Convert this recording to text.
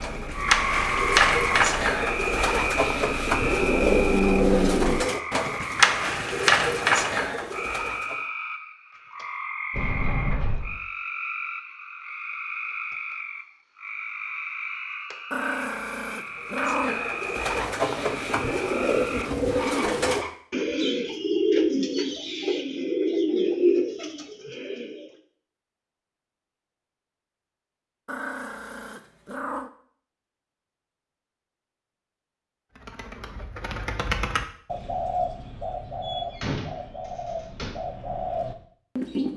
(no speech)